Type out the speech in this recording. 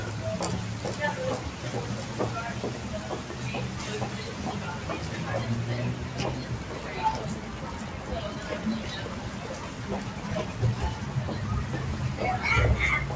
(no speech)